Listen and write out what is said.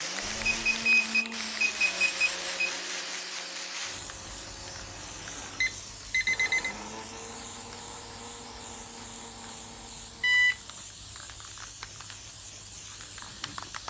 (no speech)